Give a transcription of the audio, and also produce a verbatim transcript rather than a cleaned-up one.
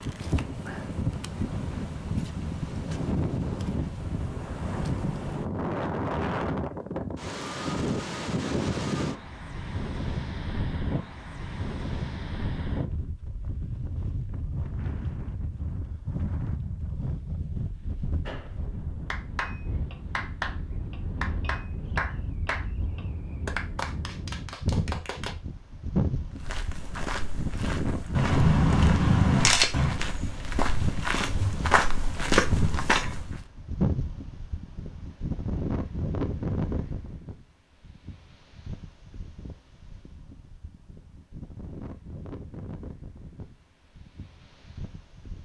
(no speech)